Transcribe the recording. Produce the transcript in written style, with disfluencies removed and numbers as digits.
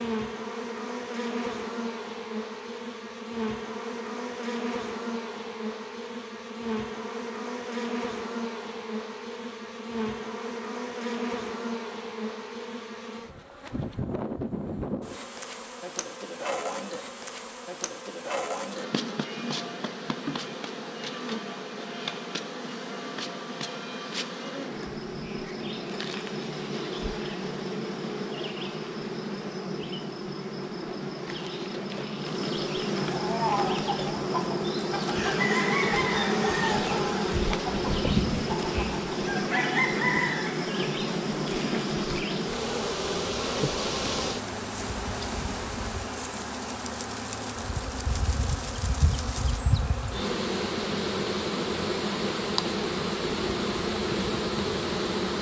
(no speech)